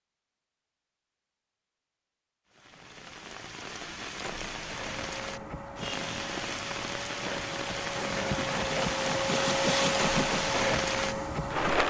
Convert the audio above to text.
(no speech)